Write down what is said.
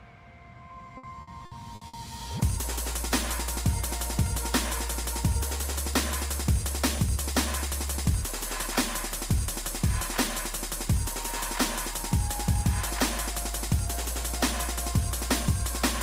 (no speech)